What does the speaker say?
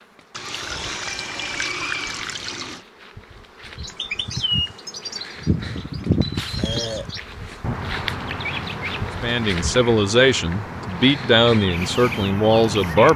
Expanding civilization to beat down the encircling walls of barbarism.